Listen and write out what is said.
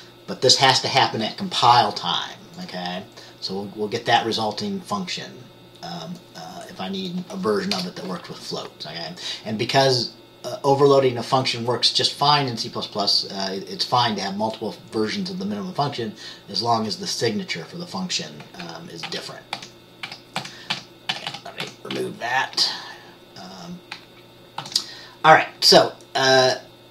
But this has to happen at compile time, okay? So we'll get that resulting function if I need a version of it that works with floats, okay? And because overloading a function works just fine in C++, it's fine to have multiple versions of the minimum function as long as the signature for the function is different. Okay, let me remove that. Alright, so